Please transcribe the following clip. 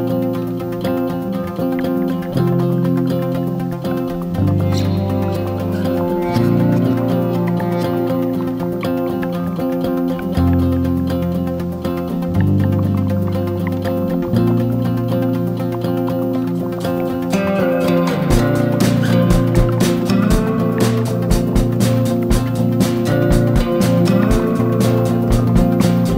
(no speech)